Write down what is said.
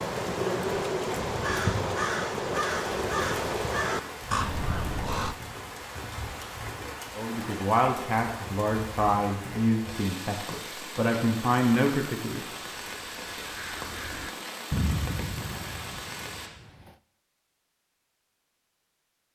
Because wildcats with large thighs used to be tested, but I can find no particulars.